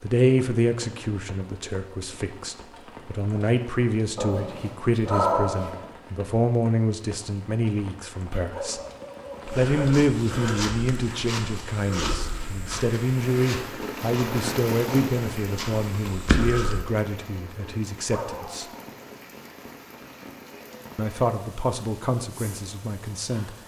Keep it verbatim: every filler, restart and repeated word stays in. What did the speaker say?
The day for the execution of the Turk was fixed, but on the night previous to it he quitted his prison, and before morning was distant many leagues from Paris. Let him live with me in the interchange of kindness, and instead of injury, I would bestow every benefit upon him with tears of gratitude at his acceptance. I thought of the possible consequences of my consent,